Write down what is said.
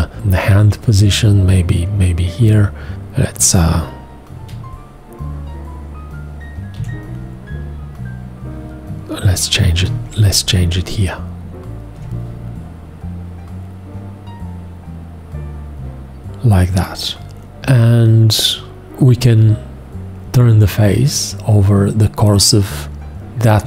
the hand position, maybe here. Let's change it. Let's change it here. Like that. And we can turn the face over the course of that